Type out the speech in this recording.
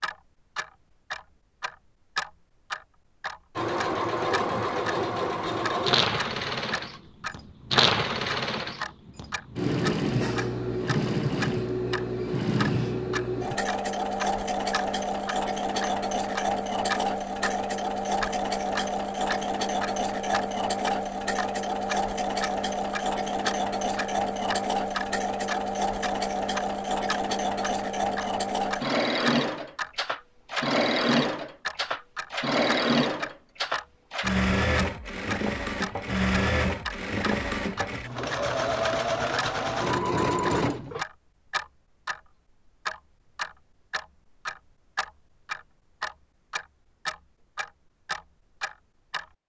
(no speech)